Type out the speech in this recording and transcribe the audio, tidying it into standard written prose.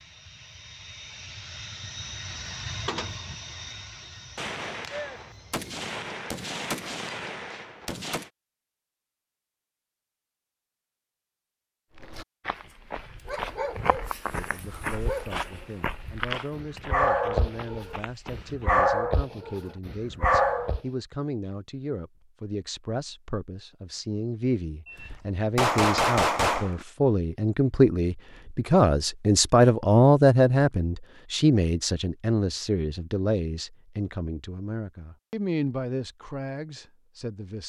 And although Mr. Lake was a man of vast activities and complicated engagements, he was coming now to Europe for the express purpose of seeing Vivi and having things out with her fully and completely, because, in spite of all that had happened, she made such an endless series of delays in coming to America. "What do you mean by this, Craggs?" said the